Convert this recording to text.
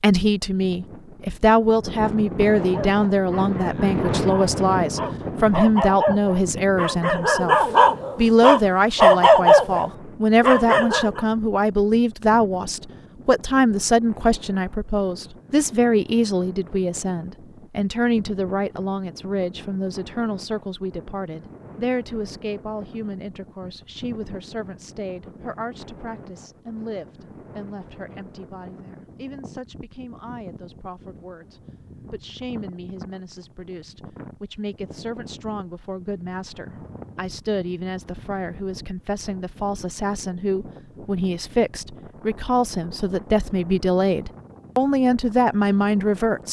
And he to me, If thou wilt have me bear thee down there along that bank which lowest lies, from him thou'lt know his errors and himself. Below there I shall likewise fall, whenever that one shall come who I believed thou wast, what time the sudden question I proposed. This very easily did we ascend, and turning to the right along its ridge from those eternal circles we departed, there to escape all human intercourse she with her servants stayed, her arts to practice, and lived, and left her empty body there. Even such became I at those proffered words, but shame in me his menaces produced, which maketh servant strong before good master. I stood even as the friar who is confessing the false assassin who, when he is fixed, recalls him so that death may be delayed. Only unto that my mind reverts.